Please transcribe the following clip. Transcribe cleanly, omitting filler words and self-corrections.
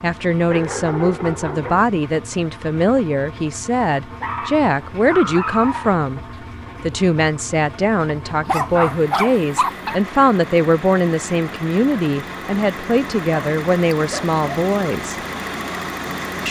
After noting some movements of the body that seemed familiar, he said, "Jack, where did you come from?" The two men sat down and talked of boyhood days and found that they were born in the same community and had played together when they were small boys.